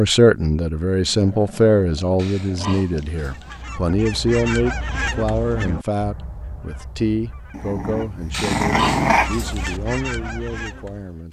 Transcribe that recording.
We're certain that a very simple fare is all that is needed here. Plenty of seal meat, flour, and fat, with tea, cocoa, and sugar. These are the only real requirements.